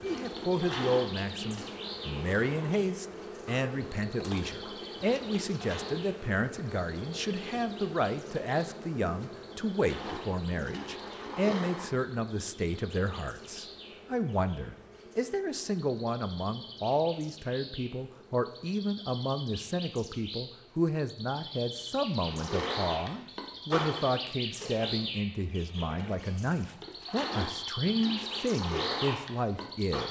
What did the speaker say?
He had quoted the old maxim, marry in haste and repent at leisure, and we suggested that parents and guardians should have the right to ask the young to wait before marriage and make certain of the state of their hearts. I wonder, is there a single one among all these tired people, or even among the cynical people, who has not had some moment of awe when the thought came stabbing into his mind like a knife? What a strange thing this life is!